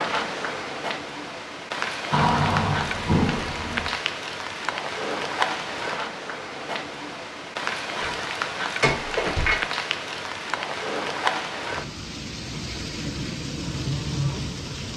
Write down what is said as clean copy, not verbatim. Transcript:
(no speech)